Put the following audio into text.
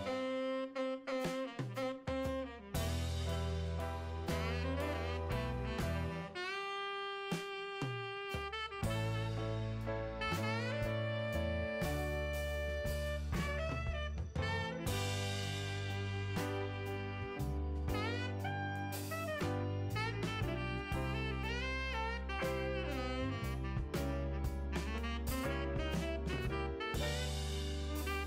(no speech)